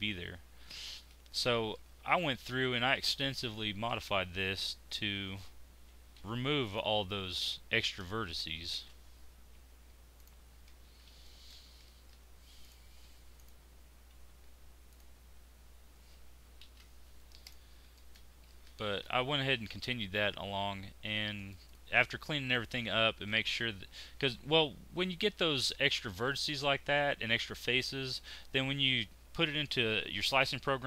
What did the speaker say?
be there. So I went through and I extensively modified this to remove all those extra vertices. But I went ahead and continued that along, and after cleaning everything up and make sure that, because, well, when you get those extra vertices like that and extra faces, then when you put it into your slicing program